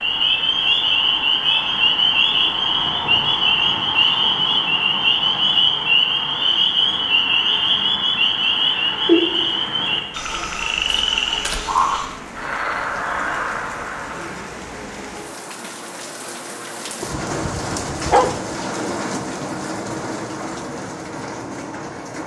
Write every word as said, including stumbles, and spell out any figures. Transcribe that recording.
(no speech)